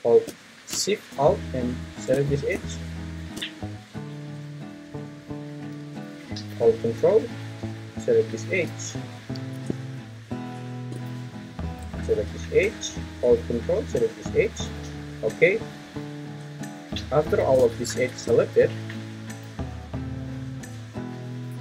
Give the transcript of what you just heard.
hold Shift Alt and select this edge. Hold Control, select this edge. Select this edge, hold Control, select this edge. Okay. After all of this edge selected,